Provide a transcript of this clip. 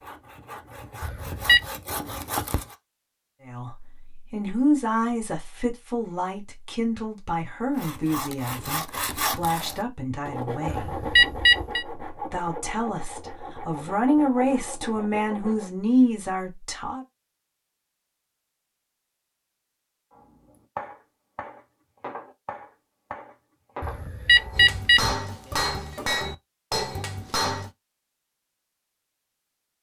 In whose eyes a fitful light, kindled by her enthusiasm, flashed up and died away. Thou tellest of running a race to a man whose knees are taut.